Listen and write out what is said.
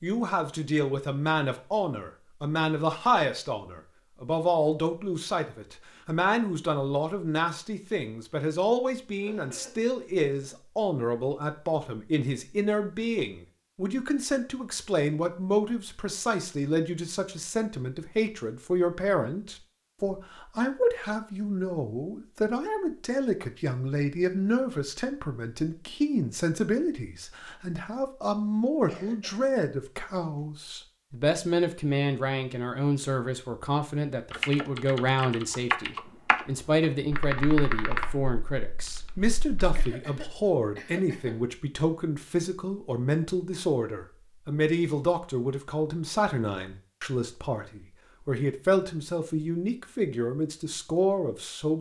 You have to deal with a man of honor, a man of the highest honor. Above all, don't lose sight of it. A man who's done a lot of nasty things, but has always been and still is honorable at bottom, in his inner being. Would you consent to explain what motives precisely led you to such a sentiment of hatred for your parent? For I would have you know that I am a delicate young lady of nervous temperament and keen sensibilities, and have a mortal dread of cows. The best men of command rank in our own service were confident that the fleet would go round in safety, in spite of the incredulity of foreign critics. Mr. Duffy abhorred anything which betokened physical or mental disorder. A medieval doctor would have called him saturnine, socialist party, where he had felt himself a unique figure amidst a score of sober